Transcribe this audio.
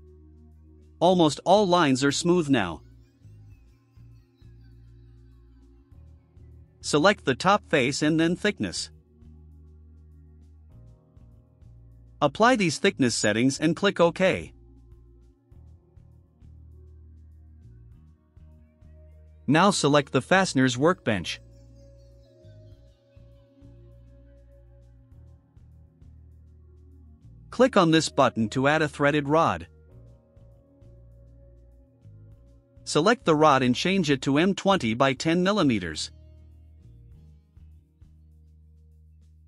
Almost all lines are smooth now. Select the top face and then thickness. Apply these thickness settings and click OK. Now select the fasteners workbench. Click on this button to add a threaded rod. Select the rod and change it to M20 by 10 mm.